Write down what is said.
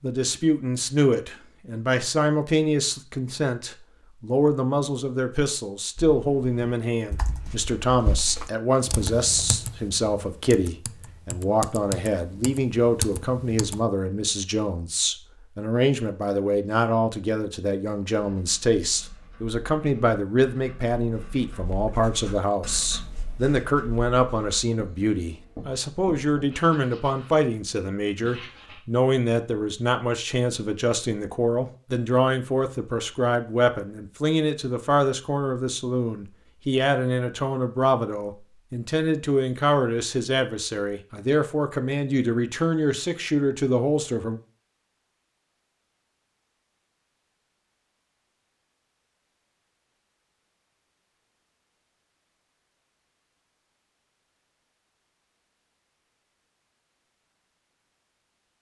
The disputants knew it, and by simultaneous consent lowered the muzzles of their pistols, still holding them in hand. Mr. Thomas at once possessed himself of Kitty and walked on ahead, leaving Joe to accompany his mother and Mrs. Jones. An arrangement, by the way, not altogether to that young gentleman's taste. It was accompanied by the rhythmic patting of feet from all parts of the house. Then the curtain went up on a scene of beauty. "I suppose you're determined upon fighting," said the Major, knowing that there was not much chance of adjusting the quarrel. Then drawing forth the prescribed weapon and flinging it to the farthest corner of the saloon, he added in a tone of bravado, intended to encowardice his adversary, "I therefore command you to return your 6-shooter to the holster from